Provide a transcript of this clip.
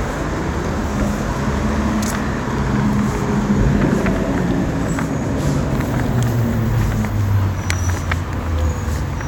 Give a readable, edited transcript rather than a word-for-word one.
(no speech)